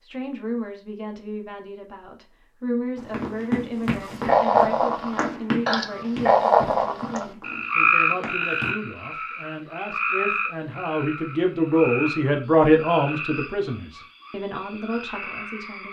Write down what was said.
Strange rumors began to be bandied about. Rumors of murdered immigrants and rifle camps in regions where Indian people had been seen. He came up to Nekhludoff and asked if and how he could give the rolls he had brought in alms to the prisoners. Gave an odd little chuckle as he turned